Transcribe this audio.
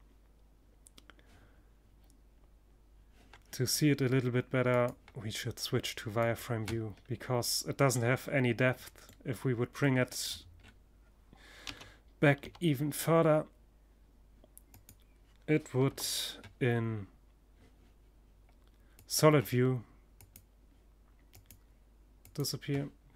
To see it a little bit better, we should switch to wireframe view, because it doesn't have any depth. If we would bring it back even further, it would, in solid view, disappear.